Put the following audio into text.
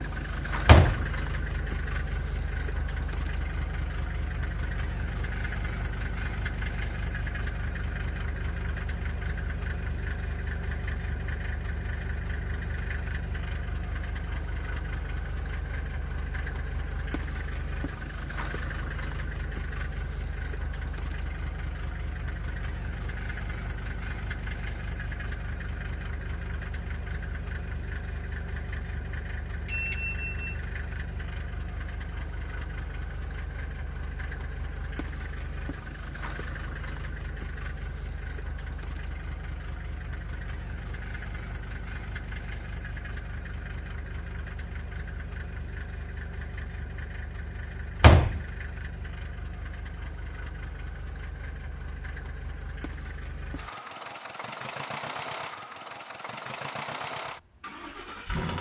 (no speech)